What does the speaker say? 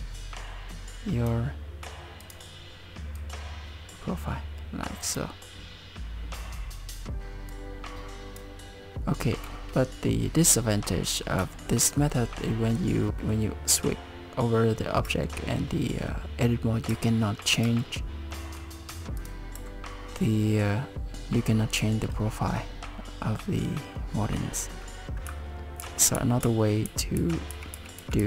your profile like so. Okay, but the disadvantage of this method is when you switch over the object and the edit mode, you cannot change the profile of the models. So another way to